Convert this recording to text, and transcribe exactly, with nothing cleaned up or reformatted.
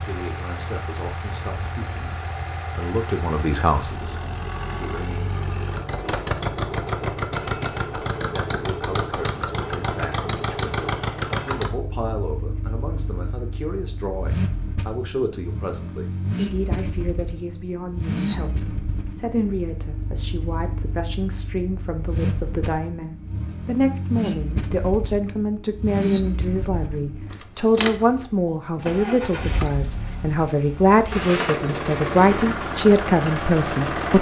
The Master was often stopped speaking and looked at one of these houses. The whole pile over, and amongst them I found a curious drawing. I will show it to you presently. Indeed, I fear that he is beyond me to help, said Henrietta as she wiped the gushing stream from the lips of the dying man. The next morning, the old gentleman took Marian into his library, told her once more how very little surprised, and how very glad he was that instead of writing, she had come in person.